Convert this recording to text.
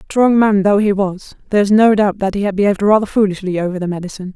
Strong man though he was, there's no doubt that he had behaved rather foolishly over the medicine.